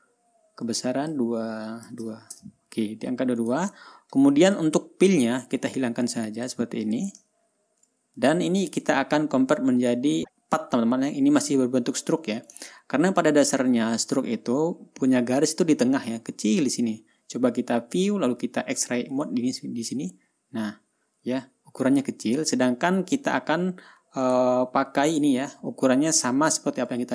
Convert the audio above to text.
kebesaran 2. Oke, di angka 22. Kemudian untuk pilnya kita hilangkan saja seperti ini. Dan ini kita akan convert menjadi 4 teman-teman. Ini masih berbentuk stroke ya. Karena pada dasarnya stroke itu punya garis itu di tengah ya, kecil di sini. Coba kita view lalu kita X-ray mode di sini. Nah, ya, ukurannya kecil, sedangkan kita akan pakai ini ya, ukurannya sama seperti apa yang kita